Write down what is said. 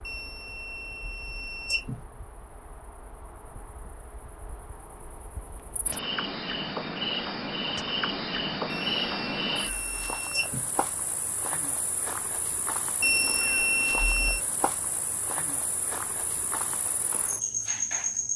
(no speech)